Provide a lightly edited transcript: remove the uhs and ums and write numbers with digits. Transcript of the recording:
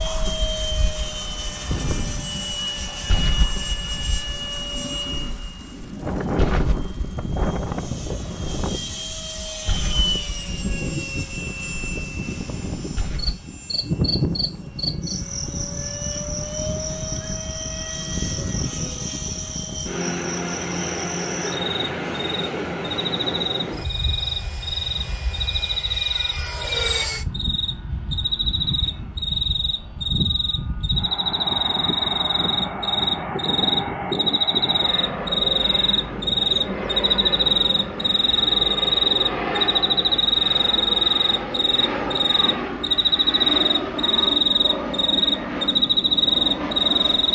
(no speech)